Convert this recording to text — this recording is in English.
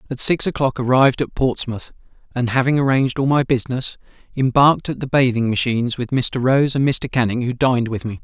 At 6 o'clock arrived at Portsmouth, and having arranged all my business, embarked at the bathing machines with Mr. Rose and Mr. Canning, who dined with me.